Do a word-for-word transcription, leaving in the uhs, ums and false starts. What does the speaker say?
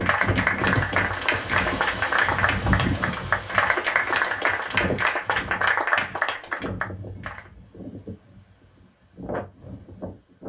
(no speech)